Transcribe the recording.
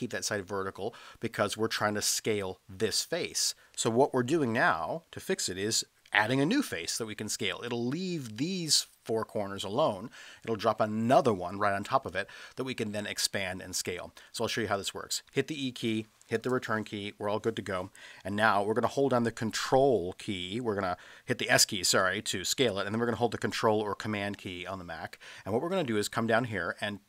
keep that side vertical because we're trying to scale this face. So what we're doing now to fix it is adding a new face that we can scale. It'll leave these 4 corners alone. It'll drop another one right on top of it that we can then expand and scale. So I'll show you how this works. Hit the E key, hit the return key, we're all good to go. And now we're going to hold down the control key. We're going to hit the S key, sorry, to scale it. And then we're going to hold the control or command key on the Mac. And what we're going to do is come down here and